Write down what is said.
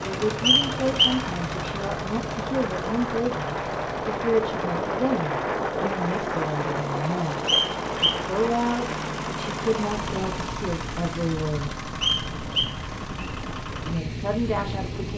It is even safe sometimes to shout not to hear your own flavor. The spirit should not get in. Even this girl did not know. So loud that she could not fail to hear every word. She made a sudden dash out of the cave.